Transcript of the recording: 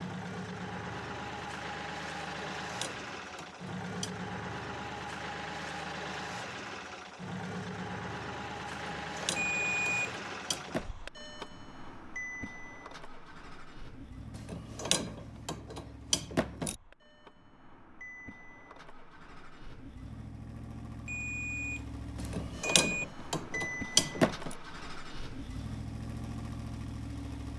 (no speech)